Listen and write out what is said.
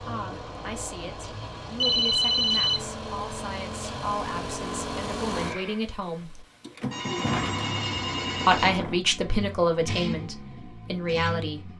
Ah, I see it. You will be a second Max, all science, all absence, and a woman waiting at home. I thought I had reached the pinnacle of attainment. In reality,